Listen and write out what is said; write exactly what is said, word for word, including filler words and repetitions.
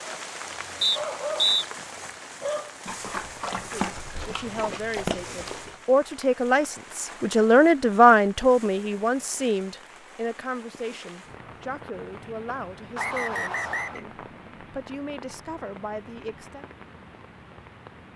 which he held very sacred, or to take a license, which a learned divine told me he once seemed, in a conversation, jocularly to allow to historians. But you may discover by the extent